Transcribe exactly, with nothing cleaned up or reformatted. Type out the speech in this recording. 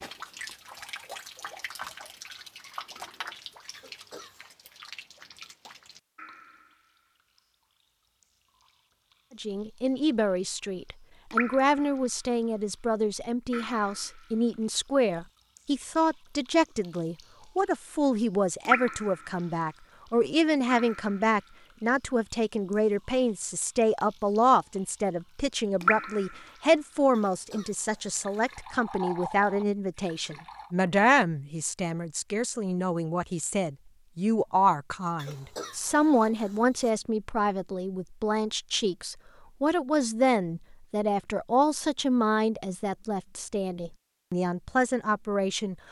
In Ebury Street, and Gravener was staying at his brother's empty house in Eaton Square. He thought dejectedly what a fool he was ever to have come back, or even having come back, not to have taken greater pains to stay up aloft instead of pitching abruptly head foremost into such a select company without an invitation. "Madame," he stammered, scarcely knowing what he said, "you are kind." Someone had once asked me privately, with blanched cheeks, what it was then that after all such a mind as that left standing the unpleasant operation